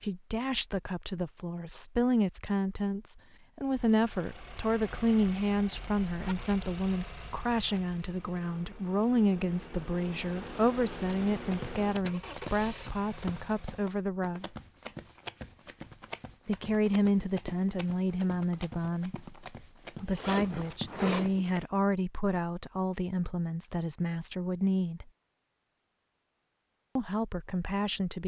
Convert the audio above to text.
He dashed the cup to the floor, spilling its contents, and with an effort tore the clinging hands from her and sent the woman crashing onto the ground, rolling against the brazier, oversetting it and scattering brass pots and cups over the rug. They carried him into the tent and laid him on the divan, beside which Henri had already put out all the implements that his master would need. No help or compassion to